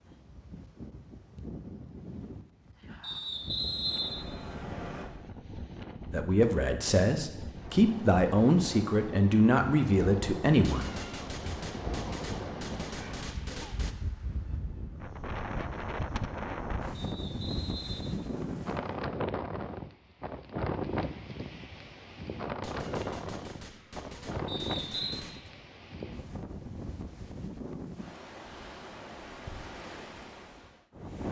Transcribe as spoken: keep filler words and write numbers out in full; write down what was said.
that we have read says, "Keep thy own secret and do not reveal it to anyone."